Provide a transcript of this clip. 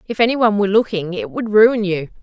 If anyone were looking, it would ruin you.